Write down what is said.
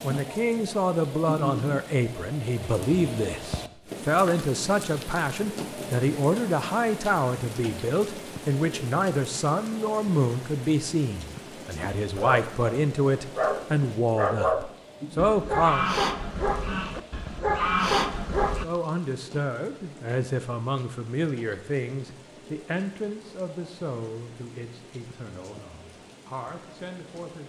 When the king saw the blood on her apron, he believed this, fell into such a passion that he ordered a high tower to be built in which neither sun nor moon could be seen, and had his wife put into it and walled up. So undisturbed, as if among familiar things, the entrance of the soul to its eternal home. Hark, send forth